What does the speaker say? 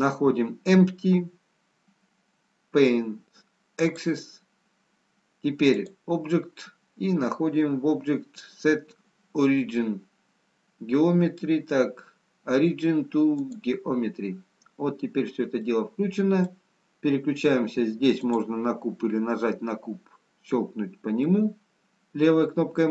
находим empty, paint, access, теперь object и находим в object set origin geometry, так, origin to geometry. Вот теперь все это дело включено. Переключаемся, здесь можно на куб или нажать на куб, щелкнуть по нему левой кнопкой